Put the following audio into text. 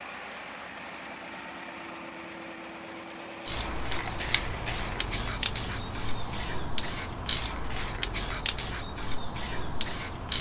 (no speech)